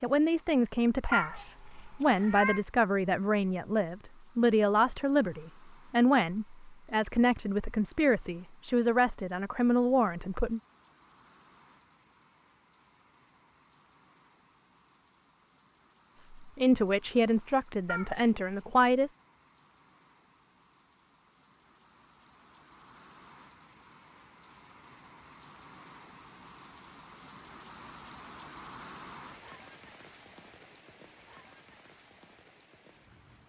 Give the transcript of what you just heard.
Yet when these things came to pass, when, by the discovery that Vrain yet lived, Lydia lost her liberty, and when, as connected with a conspiracy, she was arrested on a criminal warrant and put into which he had instructed them to enter in the quietest